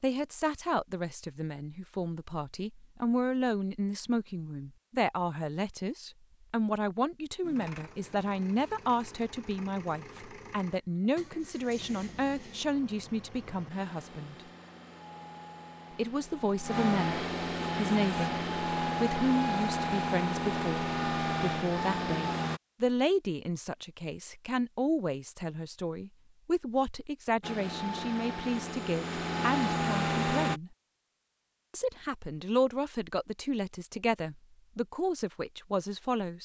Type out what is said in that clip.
They had sat out the rest of the men who formed the party and were alone in the smoking room. "There are her letters, and what I want you to remember is that I never asked her to be my wife, and that no consideration on earth shall induce me to become her husband." It was the voice of a man, his neighbour, with whom he used to be friends before that day. The lady in such a case can always tell her story, with what exaggeration she may please to give, and can complain. As it happened, Lord Rufford got the two letters together, the cause of which was as follows.